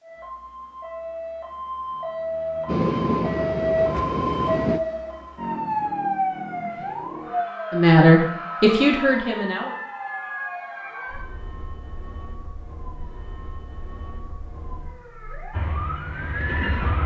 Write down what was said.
The matter. If you'd heard him an hour.